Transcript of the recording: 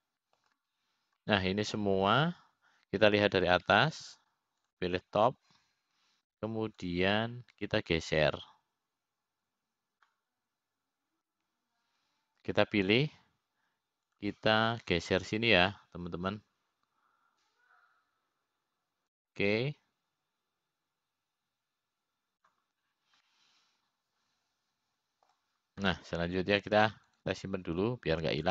Nah, ini semua kita lihat dari atas, pilih top, kemudian kita geser. Kita pilih, kita geser sini ya, teman-teman. Oke. Nah, selanjutnya kita simpan dulu biar nggak hilang.